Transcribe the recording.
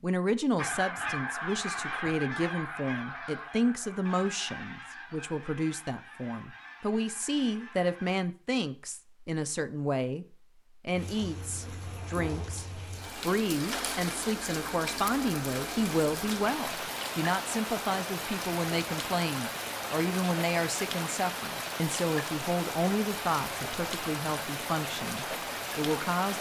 When original substance wishes to create a given form, it thinks of the motions which will produce that form. But we see that if man thinks in a certain way, and eats, drinks, breathes, and sleeps in a corresponding way, he will be well. Do not sympathize with people when they complain, or even when they are sick and suffering. And so if we hold only the thoughts of perfectly healthy function, it will cause